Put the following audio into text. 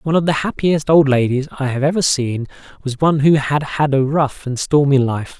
One of the happiest old ladies I have ever seen was one who had had a rough and stormy life.